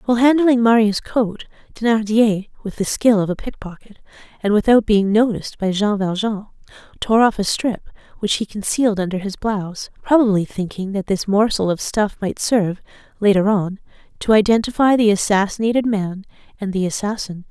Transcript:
While handling Marius' coat, Thénardier, with the skill of a pickpocket, and without being noticed by Jean Valjean, tore off a strip, which he concealed under his blouse, probably thinking that this morsel of stuff might serve, later on, to identify the assassinated man and the assassin.